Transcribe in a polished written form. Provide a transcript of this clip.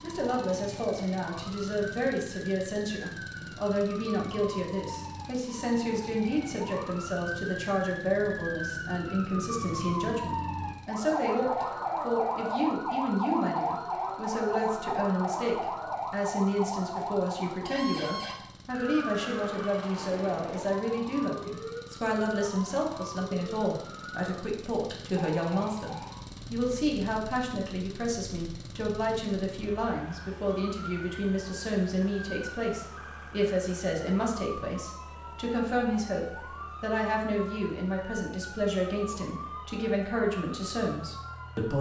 Mr. Lovelace has faults enough to deserve very severe censure, although he be not guilty of this. Hasty censures do indeed subject themselves to the charge of variableness and inconsistency in judgment. And so they ought, for if you, even you, my dear, were so loath to own a mistake, as in the instance before us you pretend you were, I believe I should not have loved you so well as I really do love you. Squire Lovelace himself was laughing at all at a quick thought to her young master. You will see how passionately he presses me to oblige him with a few lines before the interview between Mr. Solmes and me takes place, if, as he says, it must take place, to confirm his hope, that I have no view, in my present displeasure against him, to give encouragement to Solmes.